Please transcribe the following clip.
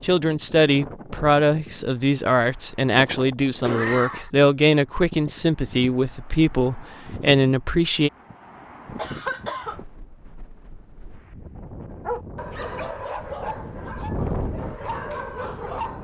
children study products of these arts and actually do some of the work, they'll gain a quickened sympathy with the people and an appreciation.